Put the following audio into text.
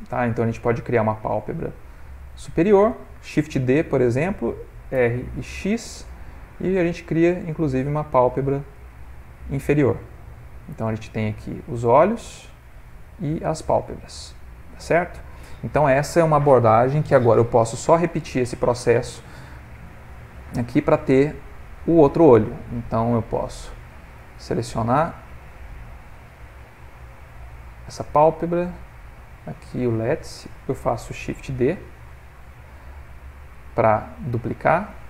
Tá? Então a gente pode criar uma pálpebra superior, Shift D, por exemplo, R e X, e a gente cria inclusive uma pálpebra inferior. Então a gente tem aqui os olhos e as pálpebras, tá certo? Então essa é uma abordagem que agora eu posso só repetir esse processo aqui para ter o outro olho. Então eu posso selecionar essa pálpebra, aqui o Let's, eu faço Shift D para duplicar,